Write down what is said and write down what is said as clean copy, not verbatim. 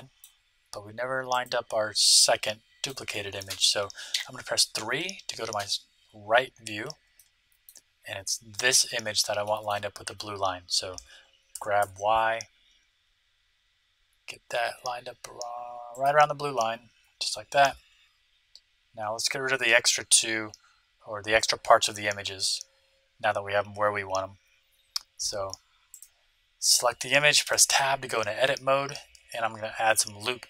but we never lined up our second duplicated image. So I'm going to press 3 to go to my right view, and it's this image that I want lined up with the blue line. So grab Y, get that lined up right around the blue line, just like that. Now let's get rid of the extra 2, or the extra parts of the images, now that we have them where we want them. So select the image, press Tab to go into edit mode, and I'm going to add some loop